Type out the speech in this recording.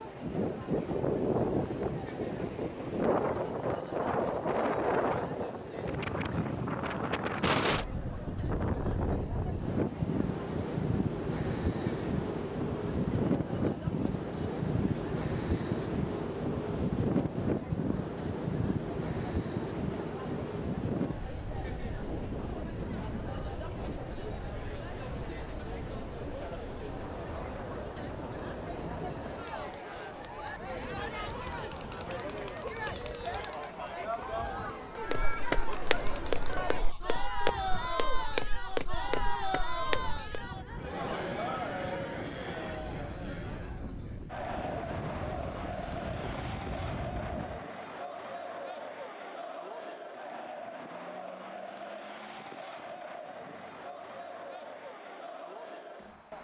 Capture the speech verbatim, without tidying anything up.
(no speech)